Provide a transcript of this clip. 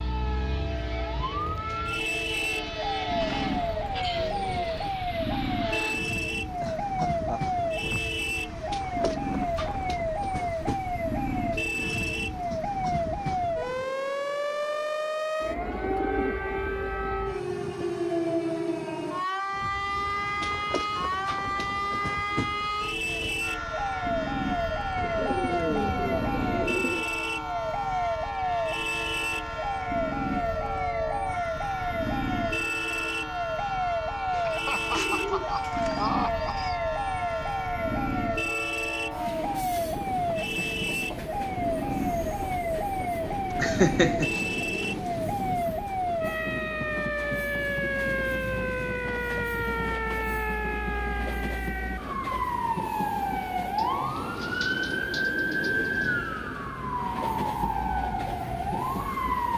(no speech)